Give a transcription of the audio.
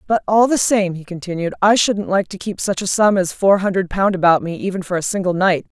But all the same, he continued, I shouldn't like to keep such a sum as £400 about me even for a single night.